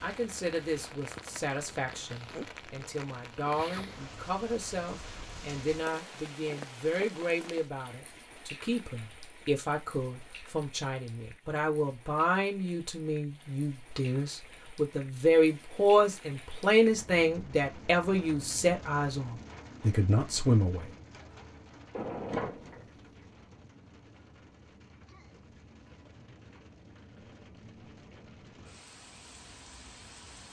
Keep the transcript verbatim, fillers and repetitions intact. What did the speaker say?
I consider this with satisfaction until my darling recovered herself, and then I began very bravely about it to keep her, if I could, from chiding me. But I will bind you to me, you dearest, with the very poorest and plainest thing that ever you set eyes on. They could not swim away.